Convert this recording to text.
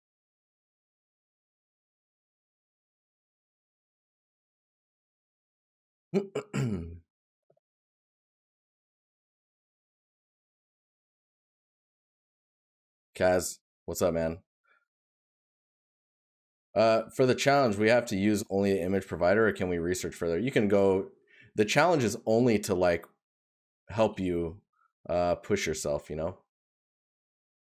Kaz, what's up, man? For the challenge, we have to use only the image provider, or can we research further? You can go. The challenge is only to like help you push yourself, you know.